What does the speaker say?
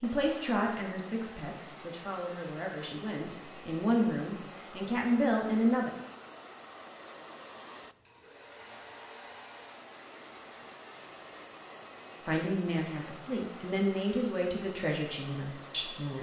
He placed Trot and her 6 pets, which followed her wherever she went, in one room, and Cap'n Bill in another. Finding the man half asleep, and then made his way to the treasure chamber.